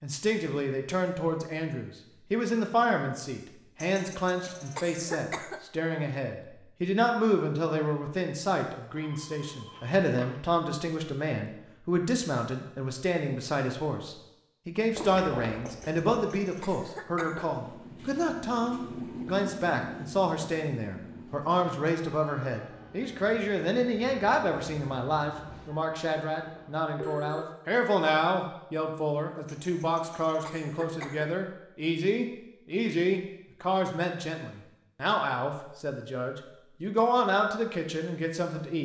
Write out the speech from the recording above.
Instinctively, they turned towards Andrews. He was in the fireman's seat, hands clenched and face set, staring ahead. He did not move until they were within sight of Green Station. Ahead of them, Tom distinguished a man who had dismounted and was standing beside his horse. He gave Star the reins, and above the beat of hoofs, heard her call, "Good luck, Tom." He glanced back and saw her standing there, her arms raised above her head. "He's crazier than any Yank I've ever seen in my life," remarked Shadrach, nodding toward Alice. "Careful now," yelled Fuller as the two boxcars came closer together. "Easy, easy." The cars met gently. "Now, Alf," said the judge, "you go on out to the kitchen and get something to eat.